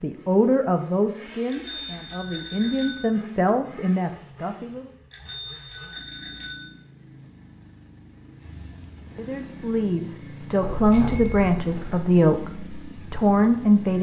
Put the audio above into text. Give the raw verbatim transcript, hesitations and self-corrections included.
The odor of those skins and of the Indians themselves in that stuffy little... Withered leaves still clung to the branches of the oak, torn and faded.